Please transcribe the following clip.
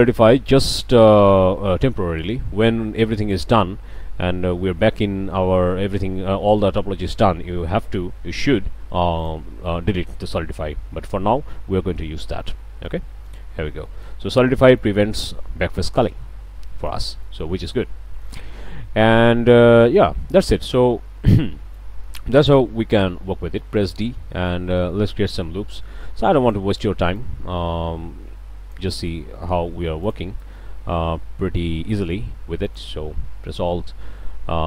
verify just temporarily. When everything is done and we're back in our everything, all the topology is done, you should delete the solidify, but for now we are going to use that. Okay, here we go. So solidify prevents backface culling for us, so which is good. And yeah, that's it. So that's how we can work with it. Press D and let's create some loops. So I don't want to waste your time. Just see how we are working pretty easily with it. So press Alt